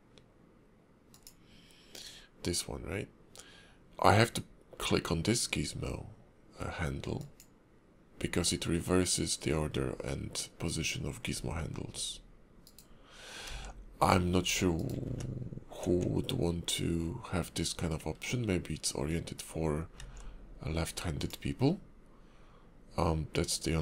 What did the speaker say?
This one, right? I have to click on this gizmo handle because it reverses the order and position of gizmo handles. I'm not sure who would want to have this kind of option. Maybe it's oriented for left-handed people. That's the